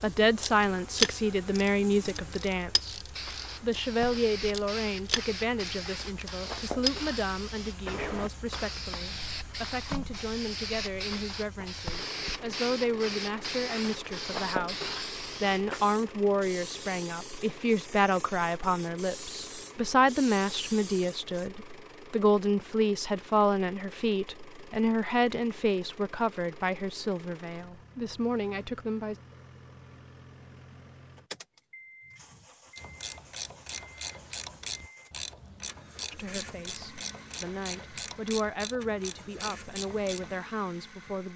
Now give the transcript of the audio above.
A dead silence succeeded the merry music of the dance. The Chevalier de Lorraine took advantage of this interval to salute Madame and De Guiche most respectfully, affecting to join them together in his reverences, as though they were the master and mistress of the house. Then armed warriors sprang up, a fierce battle cry upon their lips. Beside the masked Medea stood. The Golden Fleece had fallen at her feet, and her head and face were covered by her silver veil. This morning I took them by... to her face. The night, but who are ever ready to be up and away with their hounds before the